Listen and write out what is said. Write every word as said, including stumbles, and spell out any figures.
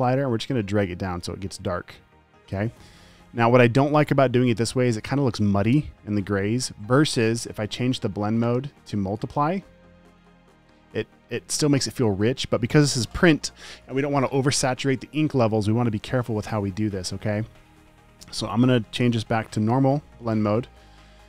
slider, and we're just going to drag it down so it gets dark. Okay. Now, what I don't like about doing it this way is it kind of looks muddy in the grays, versus if I change the blend mode to multiply, it, it still makes it feel rich, but because this is print and we don't want to oversaturate the ink levels, we want to be careful with how we do this, okay? So I'm going to change this back to normal blend mode.